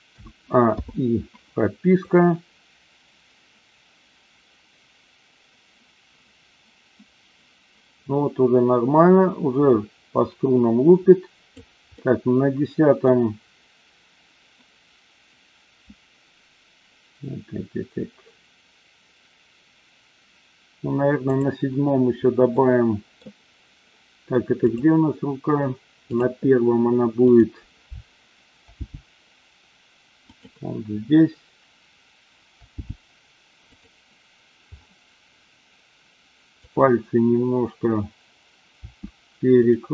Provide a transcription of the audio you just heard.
и подписка. Ну вот уже нормально, уже по струнам лупит. Так, на 10-м. Ну, наверное, на 7-м еще добавим. Так, это где у нас рука? На 1-м она будет вот здесь. Пальцы немножко перекручиваем.